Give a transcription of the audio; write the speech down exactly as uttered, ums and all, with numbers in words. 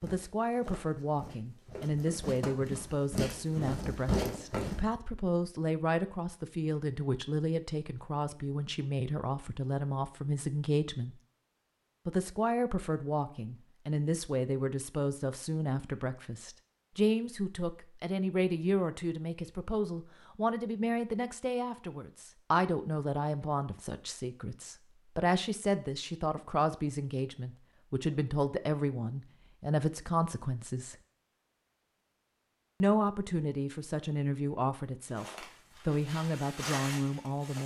But the squire preferred walking, and in this way they were disposed of soon after breakfast. The path proposed lay right across the field into which Lily had taken Crosbie when she made her offer to let him off from his engagement. But the squire preferred walking, and in this way they were disposed of soon after breakfast. James, who took at any rate a year or two to make his proposal, wanted to be married the next day afterwards. I don't know that I am fond of such secrets. But as she said this, she thought of Crosbie's engagement, which had been told to everyone, and of its consequences. No opportunity for such an interview offered itself, though he hung about the drawing-room all the morning.